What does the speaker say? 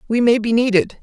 We may be needed.